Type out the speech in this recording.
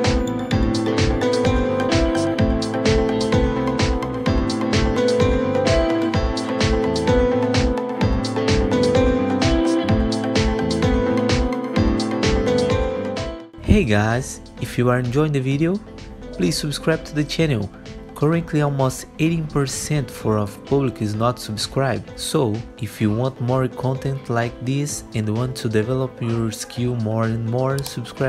Hey guys, if you are enjoying the video, please subscribe to the channel. Currently almost 18% of public is not subscribed, so if you want more content like this and want to develop your skill more and more, subscribe.